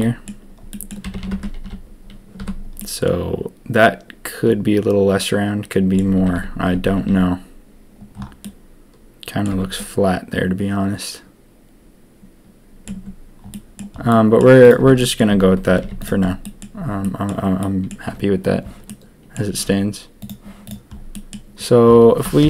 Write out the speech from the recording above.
here. So that could be a little less round, could be more, I don't know. Kind of looks flat there, to be honest. But we're just gonna go with that for now. I'm happy with that as it stands. So if we